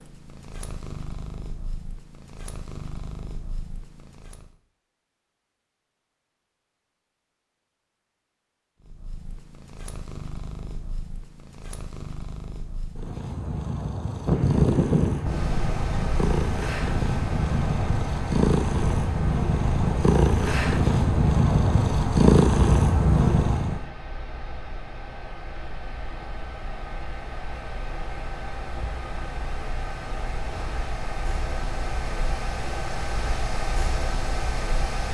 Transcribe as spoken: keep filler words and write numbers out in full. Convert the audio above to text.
(no speech)